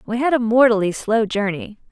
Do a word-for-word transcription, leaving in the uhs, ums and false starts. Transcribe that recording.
We had a mortally slow journey.